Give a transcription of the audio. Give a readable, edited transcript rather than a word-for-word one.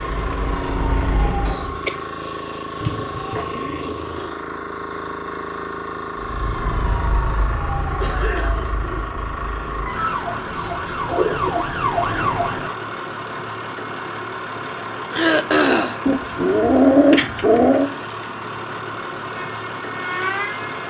(no speech)